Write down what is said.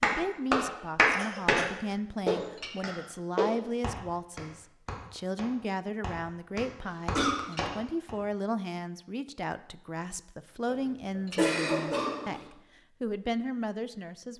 The big music box in the hall began playing one of its liveliest waltzes. Children gathered around the great pie, and 24 little hands reached out to grasp the floating ends of Meg, who had been her mother's nurse as well.